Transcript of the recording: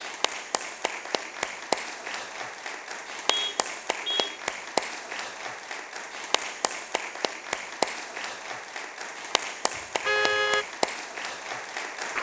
(no speech)